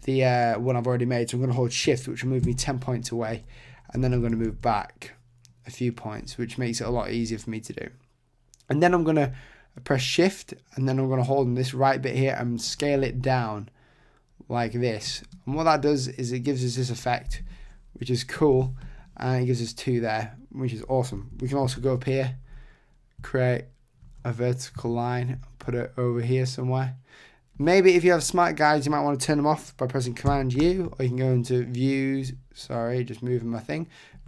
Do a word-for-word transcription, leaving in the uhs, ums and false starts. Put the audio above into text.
the uh, one I've already made. So I'm going to hold shift, which will move me ten points away. And then I'm going to move back a few points, which makes it a lot easier for me to do. And then I'm going to press shift, and then I'm going to hold in this right bit here and scale it down like this. And what that does is it gives us this effect, which is cool. And it gives us two there, which is awesome. We can also go up here, create a vertical line, put it over here somewhere. Maybe if you have smart guides, you might want to turn them off by pressing Command U, or you can go into views. Sorry, just moving my thing.